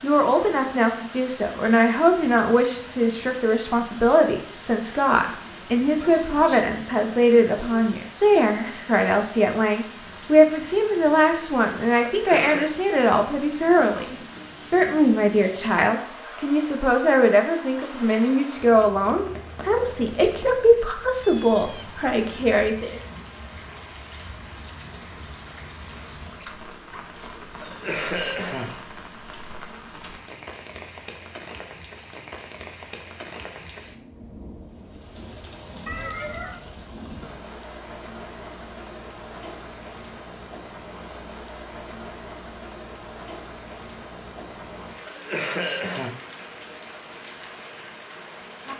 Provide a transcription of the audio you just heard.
You are old enough now to do so, and I hope do not wish to shirk the responsibility, since God, in his good providence, has laid it upon you." "There!" cried Elsie at length, "we have examined the last one, and I think I understand it all pretty thoroughly." "Certainly, my dear child. Can you suppose I would ever think of permitting you to go alone?" "Elsie, it can't be possible!" cried Carrie.